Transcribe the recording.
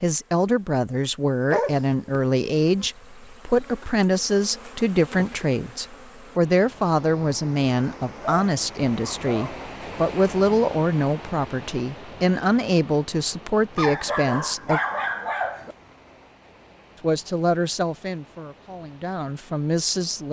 His elder brothers were, at an early age, put apprentices to different trades, for their father was a man of honest industry, but with little or no property, and unable to support the expense of was to let herself in for a calling down from Mrs.